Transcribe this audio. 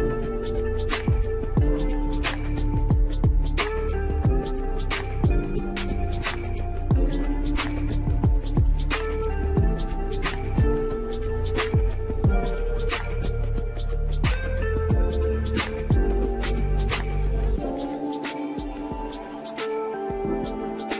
(no speech)